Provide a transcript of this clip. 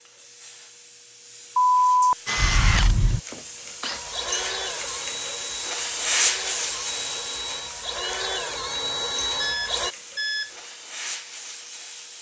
(no speech)